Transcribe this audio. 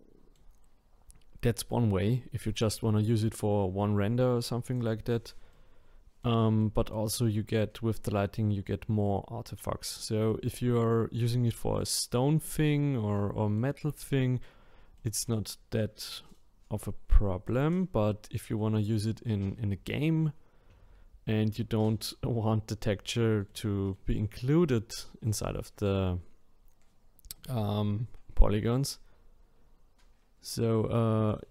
that's one way if you just want to use it for one render or something like that. But also you get, with the lighting, you get more artifacts. So if you are using it for a stone thing or metal thing, it's not that of a problem. But if you want to use it in a game and you don't want the texture to be included inside of the polygons, so